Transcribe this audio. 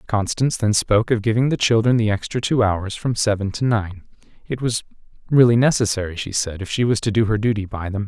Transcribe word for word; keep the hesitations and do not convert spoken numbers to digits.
Constance then spoke of giving the children the extra two hours from seven to nine. It was really necessary, she said, if she was to do her duty by them.